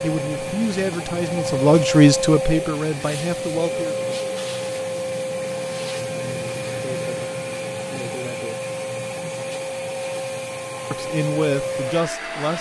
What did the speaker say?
They would refuse advertisements of luxuries to a paper read by half the wealthier. In with just less